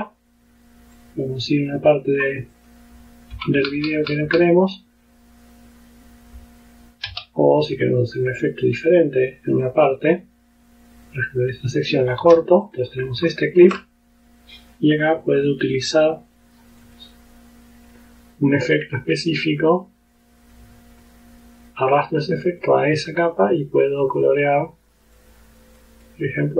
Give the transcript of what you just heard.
como si una parte del video que no queremos, o si queremos hacer un efecto diferente en una parte. Por ejemplo, esta sección la corto, entonces tenemos este clip, y acá puedo utilizar un efecto específico, arrastro ese efecto a esa capa y puedo colorear, por ejemplo,